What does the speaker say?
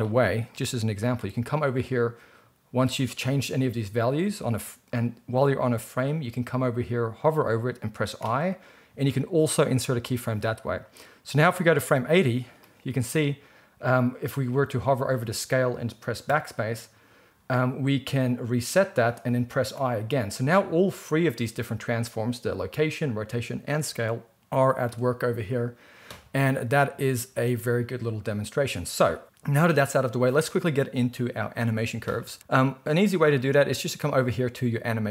way, just as an example, you can come over here once you've changed any of these values and while you're on a frame, you can come over here, hover over it and press I, and you can also insert a keyframe that way. So now if we go to frame 80, you can see if we were to hover over the scale and press backspace, we can reset that and then press I again. So now all three of these different transforms, the location, rotation, and scale, are at work over here. And that is a very good little demonstration. So now that that's out of the way, let's quickly get into our animation curves. An easy way to do that is just to come over here to your animation